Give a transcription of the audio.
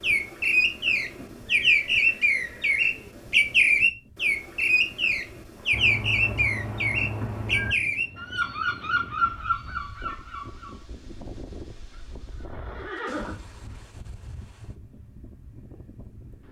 (no speech)